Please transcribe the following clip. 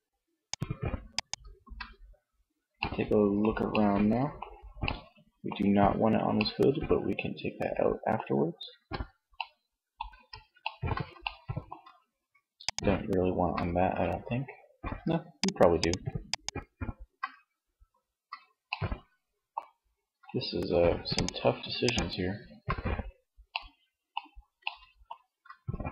Take a look around now. We do not want it on this hood, but we can take that out afterwards. Don't really want it on that, I don't think. No, we probably do. This is some tough decisions here.